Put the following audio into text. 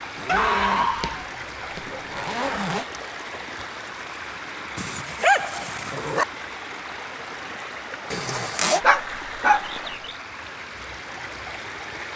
(no speech)